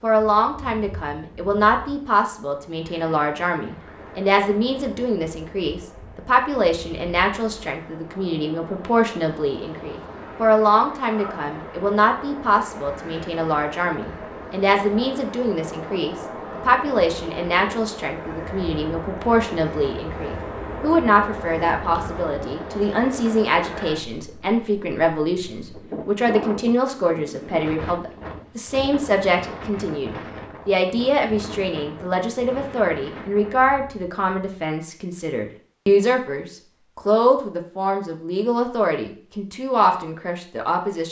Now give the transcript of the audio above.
For a long time to come, it will not be possible to maintain a large army, and as the means of doing this increase, the population and natural strength of the community will proportionably increase. For a long time to come, it will not be possible to maintain a large army, and as the means of doing this increase, the population and natural strength of the community will proportionably increase. Who would not prefer that possibility to the unceasing agitations and frequent revolutions, which are the continual scourges of petty republics? The same subject continued. The idea of restraining the legislative authority in regard to the common defense considered. Usurpers, clothed with the forms of legal authority, can too often crush the opposition